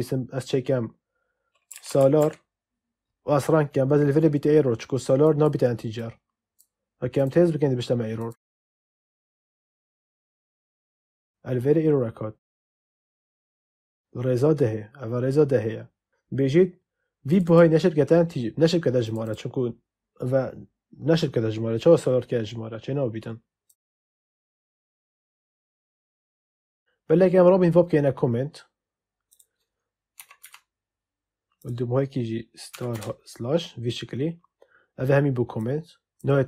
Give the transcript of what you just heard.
از چکم سالار واسران كان بعد الفيديو بيتا ايرور تشكو سالار نا بيتا انتيجر هكام تيز بكن بيشتم ايرور الفيديو ايرور اكاد رضا ده او رضا ده بيجيت في بهاي نشب كتان تيجي نشب كده جماره چونكو و نشب كده جماره چا سالار كده جماره چنا بيتن بلکه ام رابين فوب كينا كومنت ولدو بهاي كيجي ستار سلاش في شكلي هذا همي بو كومنت نهاية